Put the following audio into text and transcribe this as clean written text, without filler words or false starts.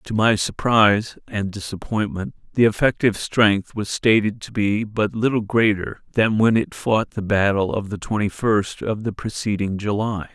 To my surprise and disappointment, the effective strength was stated to be but little greater than when it fought the battle of the 21st of the preceding July.